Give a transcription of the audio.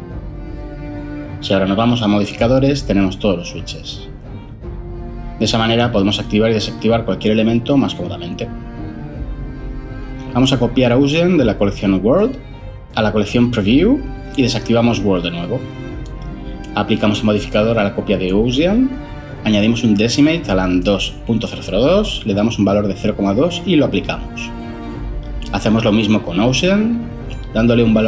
Si ahora nos vamos a modificadores, tenemos todos los switches. De esa manera podemos activar y desactivar cualquier elemento más cómodamente. Vamos a copiar a Ocean de la colección World a la colección Preview y desactivamos World de nuevo. Aplicamos el modificador a la copia de Ocean, añadimos un decimate a LAN 2.002, le damos un valor de 0,2 y lo aplicamos. Hacemos lo mismo con Ocean, dándole un valor